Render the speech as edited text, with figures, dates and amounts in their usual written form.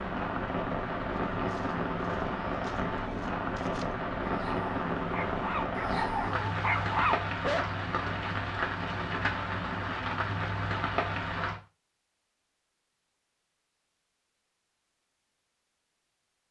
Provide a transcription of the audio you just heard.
(no speech)